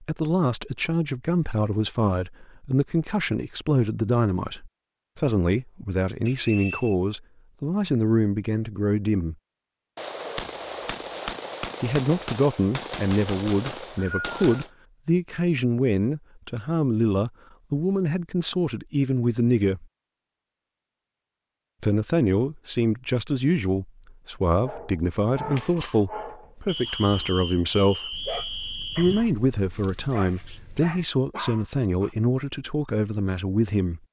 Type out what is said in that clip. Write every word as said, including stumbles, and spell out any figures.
At the last a charge of gunpowder was fired, and the concussion exploded the dynamite. Suddenly, without any seeming cause, the light in the room began to grow dim. He had not forgotten, and never would, never could, the occasion when, to harm Lilla, the woman had consorted even with the nigger. To Nathaniel seemed just as usual, suave, dignified, and thoughtful, perfect master of himself. He remained with her for a time, then he sought Sir Nathaniel in order to talk over the matter with him.